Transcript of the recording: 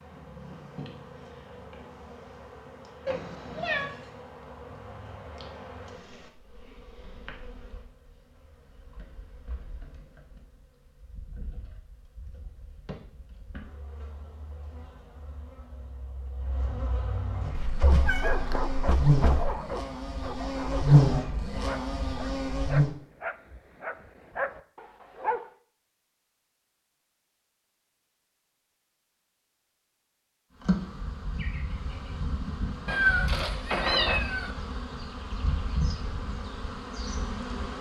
(no speech)